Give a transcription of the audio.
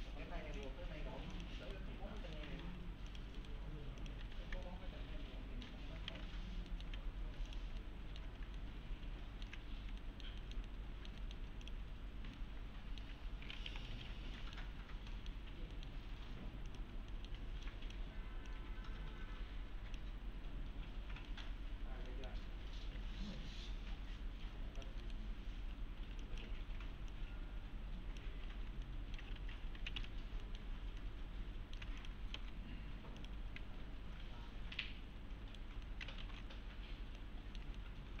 cái tay này buộc cái này bỏ